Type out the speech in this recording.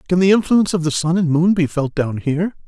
Can the influence of the sun and moon be felt down here?